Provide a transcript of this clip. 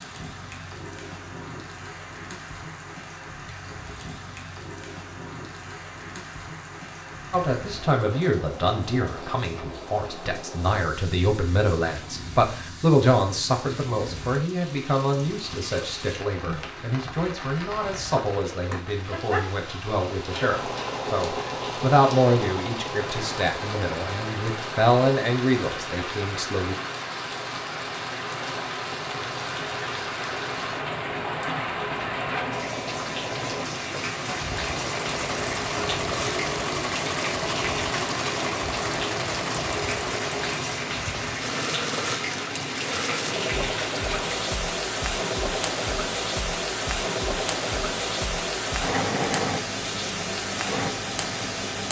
About at this time of year, the dun deer are coming from the forest depths nigher to the open meadowlands. But Little John suffered the most, for he had become unused to such stiff labor, and his joints were not as supple as they had been before he went to dwell with the Sheriff. So, without more ado, each gripped his staff in the middle, and with fell and angry looks they came slowly.